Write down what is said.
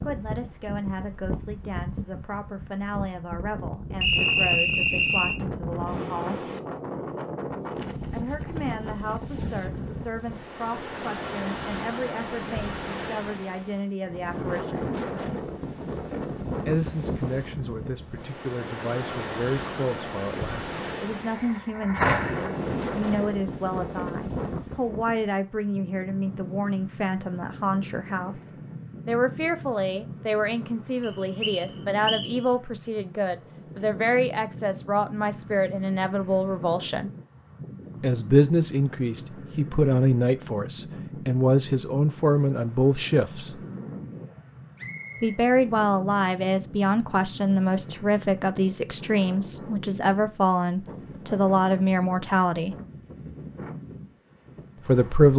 "Good, let us go and have a ghostly dance as a proper finale of our revel," answered Rose, as they flocked into the long hall. At her command the house was searched, the servants cross-questioned, and every effort made to discover the identity of the apparition. Edison's connections with this particular device were very close while it lasted. "It is nothing human, Georgie. You know it as well as I. Oh, why did I bring you here to meet the warning phantom that haunts your house?" They were inconceivably hideous, but out of evil proceeded good, for their very excess wrought in my spirit an inevitable revulsion. As business increased, he put on a night force, and was his own foreman on both shifts. We buried while alive is, beyond question, the most terrific of these extremes which has ever fallen to the lot of mere mortality. For the privilege